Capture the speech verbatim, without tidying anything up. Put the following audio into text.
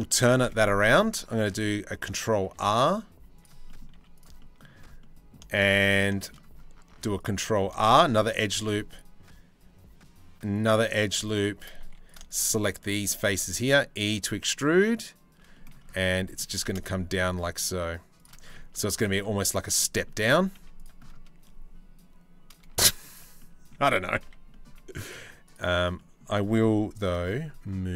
turn it that around. I'm going to do a control R and do a control R, another edge loop, another edge loop, select these faces here, E to extrude, and it's just going to come down like so. So it's going to be almost like a step down. I don't know. Um, I will, though, move